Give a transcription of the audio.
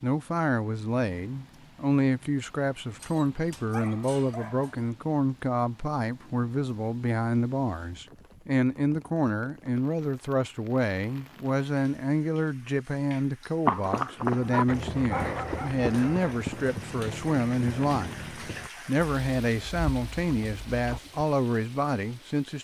No fire was laid, only a few scraps of torn paper and the bowl of a broken corncob pipe were visible behind the bars. And in the corner, and rather thrust away, was an angular japanned coal box with a damaged hinge. I had never stripped for a swim in his life, never had a simultaneous bath all over his body since his